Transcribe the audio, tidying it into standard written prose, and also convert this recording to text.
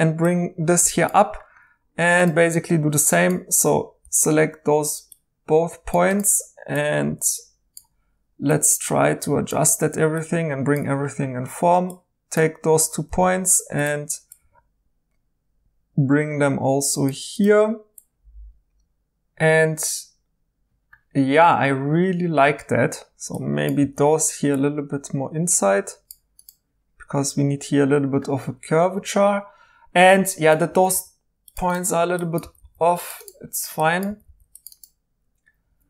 and bring this here up and basically do the same. So select those both points and let's try to adjust that everything and bring everything in form. Take those 2 points and bring them also here. And yeah, I really like that. So maybe those here a little bit more inside, because we need here a little bit of a curvature. And yeah, that those points are a little bit off, it's fine.